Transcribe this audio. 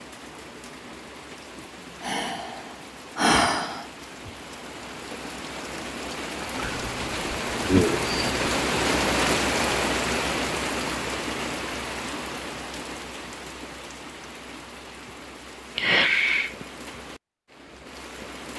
(no speech)